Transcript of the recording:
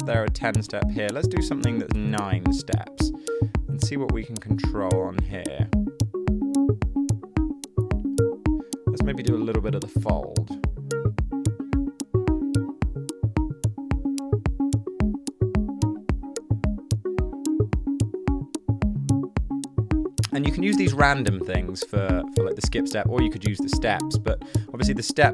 they're a 10 step here. Let's do something that's 9 steps and see what we can control on here. Let's maybe do a little bit of the fold. And you can use these random things for like the skip step, or you could use the steps, but obviously the step